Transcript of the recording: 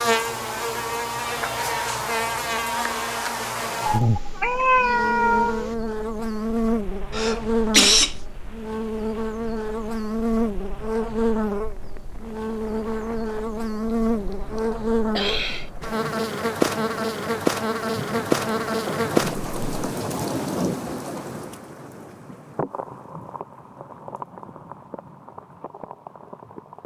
(no speech)